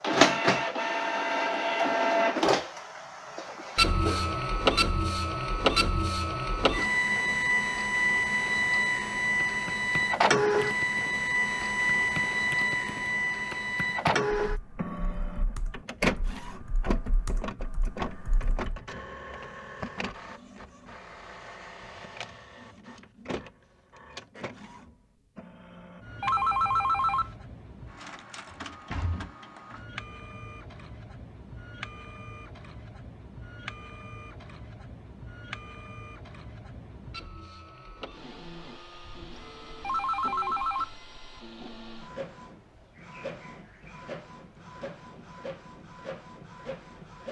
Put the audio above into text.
(no speech)